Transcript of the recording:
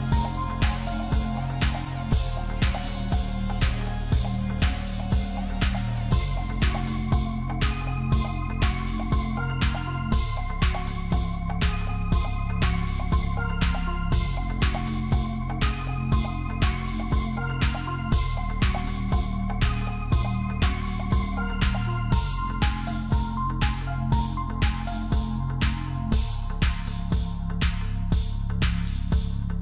(no speech)